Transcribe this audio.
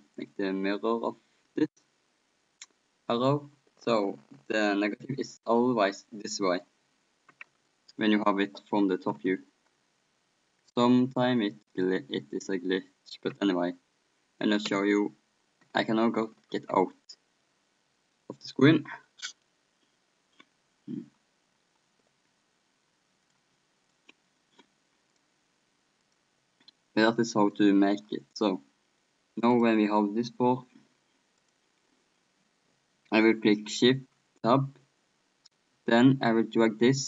like the mirror of this arrow. So the negative is always this way when you have it from the top view. Sometimes it is a glitch, but anyway, and I'll show you. I can now get out of the screen. That is how to make it. So now when we have this part, I will click Shift Tab, then I will drag this